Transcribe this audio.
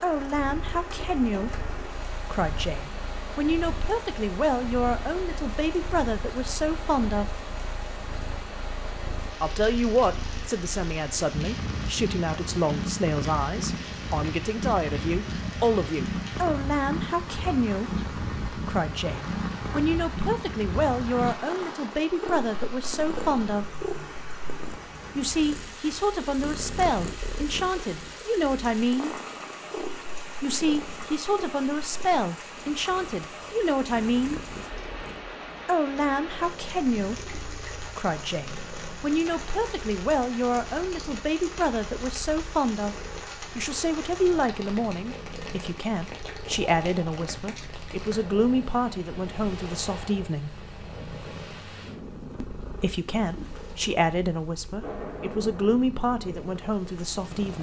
"Oh, Lamb, how can you?" cried Jane, "when you know perfectly well you're our own little baby brother that we're so fond of." "I'll tell you what," said the Psammead suddenly, shooting out its long snail's eyes. "I'm getting tired of you, all of you." "Oh, Lamb, how can you?" cried Jane, "when you know perfectly well you're our own little baby brother that we're so fond of. You see, he's sort of under a spell, enchanted, you know what I mean. You see, he's sort of under a spell, enchanted, you know what I mean." "Oh, Lamb, how can you?" cried Jane, "when you know perfectly well you're our own little baby brother that we're so fond of. You shall say whatever you like in the morning, if you can," she added in a whisper. It was a gloomy party that went home through the soft evening. "If you can," she added in a whisper. It was a gloomy party that went home through the soft evening.